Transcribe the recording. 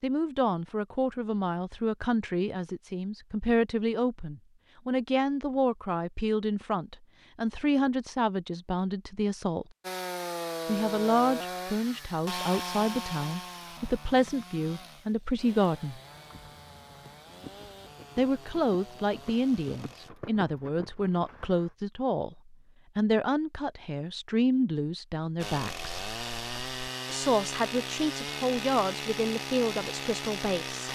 They moved on for a quarter of a mile through a country, as it seems, comparatively open, when again the war cry pealed in front, and 300 savages bounded to the assault. We have a large furnished house outside the town, with a pleasant view and a pretty garden. They were clothed like the Indians, in other words, were not clothed at all, and their uncut hair streamed loose down their backs. The source had retreated whole yards within the field of its crystal base.